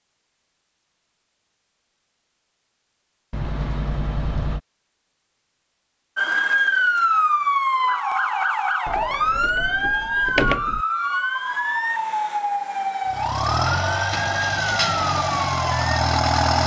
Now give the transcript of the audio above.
(no speech)